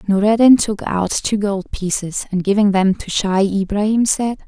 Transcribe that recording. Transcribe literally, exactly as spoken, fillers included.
Nureddin took out two gold pieces and giving them to Shaykh Ibrahim said,